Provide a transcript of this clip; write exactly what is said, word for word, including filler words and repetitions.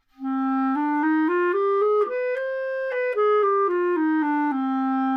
(no speech)